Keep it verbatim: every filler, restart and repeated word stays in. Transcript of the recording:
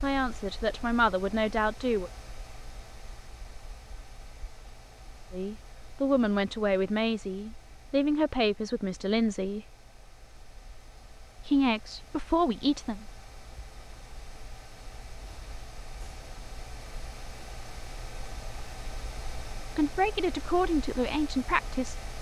I answered that my mother would no doubt do what the woman went away with Maisie, leaving her papers with Mister Lindsay. King eggs, before we eat them. And break it according to the ancient practice,